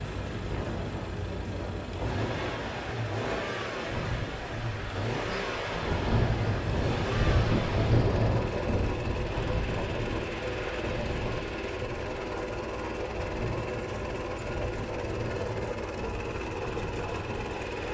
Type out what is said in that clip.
(no speech)